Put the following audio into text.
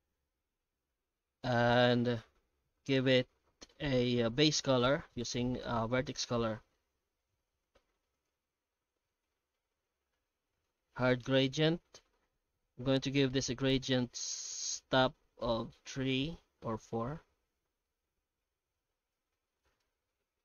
and give it a base color using vertex color. Hard gradient. I'm going to give this a gradient stop of 3 or 4.